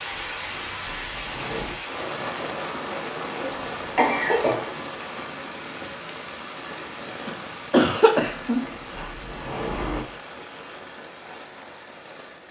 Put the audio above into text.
(no speech)